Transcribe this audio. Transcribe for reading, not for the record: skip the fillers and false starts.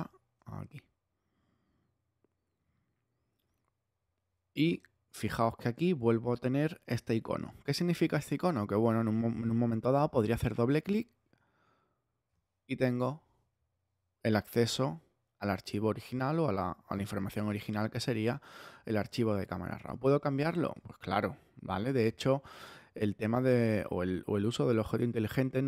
aquí. Y fijaos que aquí vuelvo a tener este icono. ¿Qué significa este icono? Que bueno, en un momento dado podría hacer doble clic y tengo el acceso al archivo original o a la información original, que sería el archivo de cámara RAW. ¿Puedo cambiarlo? Pues claro, ¿vale? De hecho, el tema el uso del objeto inteligente